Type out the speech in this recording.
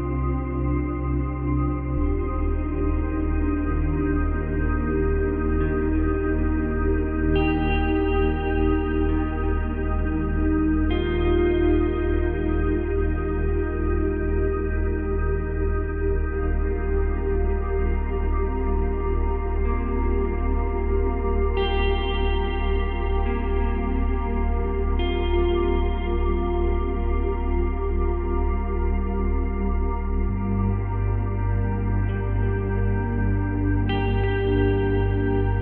(no speech)